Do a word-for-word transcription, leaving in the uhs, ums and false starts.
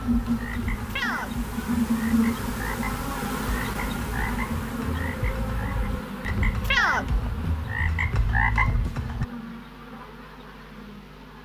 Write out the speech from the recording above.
Frog.